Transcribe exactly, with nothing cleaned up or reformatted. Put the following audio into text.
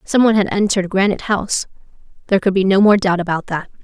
Someone had entered Granite House. There could be no more doubt about that.